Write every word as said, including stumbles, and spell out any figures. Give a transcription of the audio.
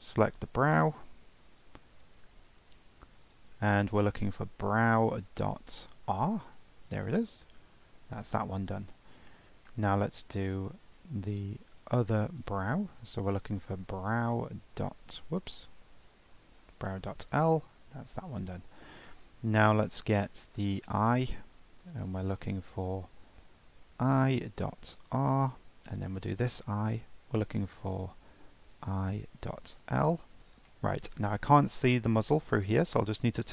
select the brow, and we're looking for brow.r. There it is. That's that one done. Now let's do the other brow. So we're looking for brow dot whoops brow.l. That's that one done. Now let's get the eye, and we're looking for eye.r, and then we'll do this eye. We're looking for eye.l. Right, now I can't see the muzzle through here, so I'll just need to